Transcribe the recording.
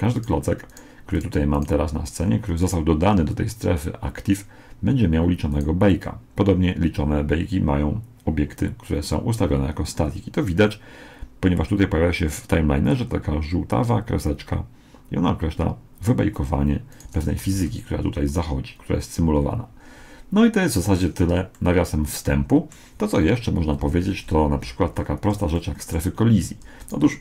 Każdy klocek, który tutaj mam teraz na scenie, który został dodany do tej strefy Active, będzie miał liczonego bake'a. Podobnie liczone bake'i mają obiekty, które są ustawione jako static. I to widać, ponieważ tutaj pojawia się w timelinerze taka żółtawa kreseczka i ona określa wybejkowanie pewnej fizyki, która tutaj zachodzi, która jest symulowana. No i to jest w zasadzie tyle nawiasem wstępu. To, co jeszcze można powiedzieć, to na przykład taka prosta rzecz jak strefy kolizji. Otóż